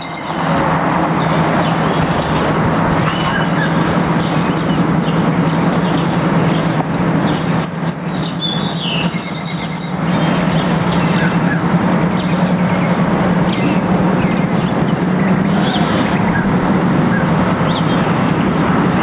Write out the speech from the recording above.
(no speech)